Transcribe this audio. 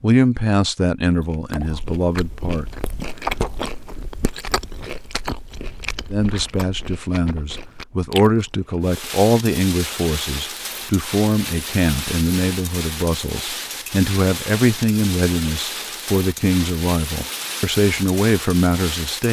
William passed that interval in his beloved park, then dispatched to Flanders with orders to collect all the English forces, to form a camp in the neighborhood of Brussels, and to have everything in readiness for the king's arrival. Conversation away from matters of state.